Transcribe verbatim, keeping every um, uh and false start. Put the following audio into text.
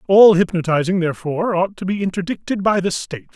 All hypnotizing, therefore, ought to be interdicted by the state.